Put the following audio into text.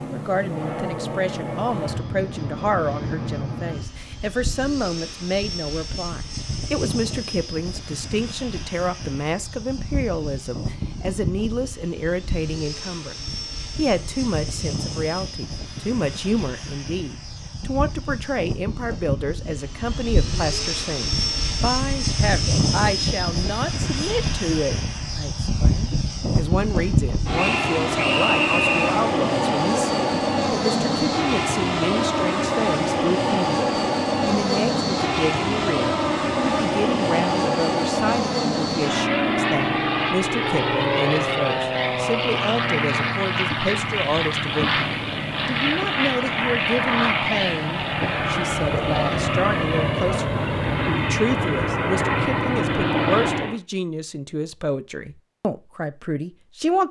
regarded me with an expression almost approaching to horror on her gentle face, and for some moments made no reply. It was Mr. Kipling's distinction to tear off the mask of imperialism as a needless and irritating encumbrance. He had too much sense of reality, too much humor, indeed, to want to portray Empire Builders as a company of plaster saints. "By heaven, I shall not submit to it," I exclaimed. As one reads it, one feels how right Oscar Wilde was when he said that Mr. Kipling had seen many strange things through Kingdom. When the nags were to dig in the rear, he would be getting round the other side of them with the assurance that Mr. Kipling, in his verse, simply acted as a gorgeous poster artist of Empire. "Do you not know that you are giving me pain?" she said at last, drawing a little closer. And the truth is, Mr. Kipling has put the worst of his genius into his poetry. "Oh," cried Prudy, "she wants